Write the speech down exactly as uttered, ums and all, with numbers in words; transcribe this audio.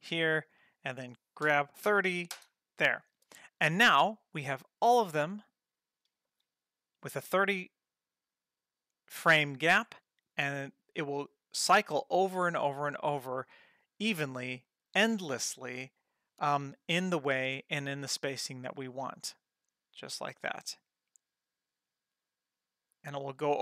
here, and then grab thirty there. And now we have all of them with a thirty frame gap, and it will cycle over and over and over evenly, endlessly, um, in the way and in the spacing that we want, just like that. And it will go